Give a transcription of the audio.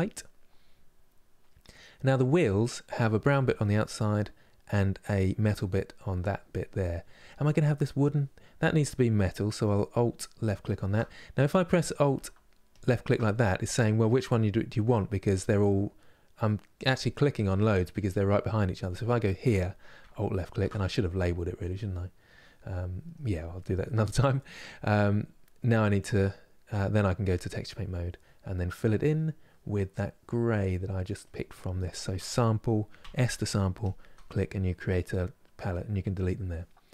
Now the wheels have a brown bit on the outside and a metal bit on that bit there. Am I going to have this wooden? That needs to be metal, so I'll Alt left click on that. Now if I press Alt left click like that, it's saying, well, which one do you want, because they're all, I'm actually clicking on loads because they're right behind each other. So if I go here, Alt left click, and I should have labelled it really, shouldn't I? Yeah, I'll do that another time. Now I need to, then I can go to texture paint mode and then fill it in with that grey that I just picked from this. So sample, S to sample, click, and you create a palette and you can delete them there.